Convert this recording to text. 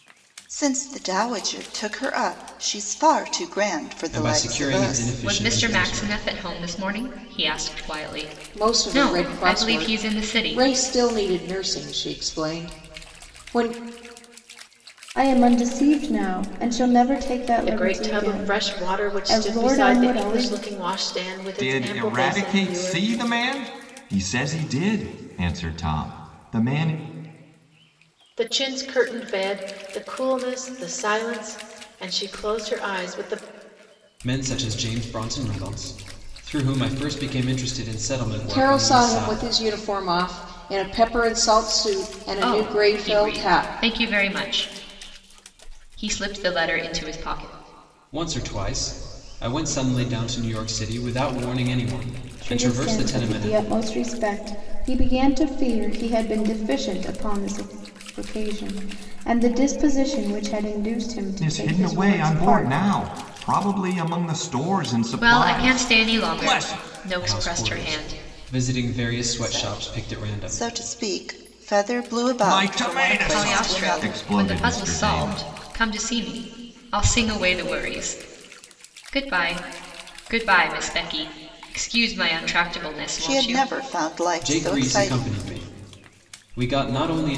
Since the Dowager took her up she's far too grand for the likes of us. Was Mr. Maxineff at home this morning? He asked quietly. Most of the Red Cross. I believe he's in the city. Ray still needed nursing, she explained. I am undeceived now, and shall never take that liberty again. The great tub of fresh water which stood beside the English-looking washstand with its ample basin. Did Eradicate see the man? He says he did, answered Tom. The man... The chintz curtained bed, the coolness, the silence, and she closed her eyes with the... Men such as James Bronson Reynolds, through whom I first became interested in settlement work. Carol saw him with his uniform off, in a pepper and salt suit and a new gray felt hat. Thank you very much. He slipped the letter into his pocket. Once or twice, I went suddenly down to New York City without warning anyone, and traversed the tenement. With the utmost respect, he began to fear he had been deficient upon this occasion, and the disposition which had induced him to take his away on board now, probably among the stores and supplies. Well, I can't stay any longer. Noakes pressed her hand. Visiting various sweatshops picked at random. So to speak, Feather blew about. My tomatoes! When the puzzle's solved, come to see me. I'll sing away the worries. Goodbye. Goodbye, Miss Becky. Excuse my untractableness, won't you? She had never found life so exciting. Jake Reese accompanied me. We got not only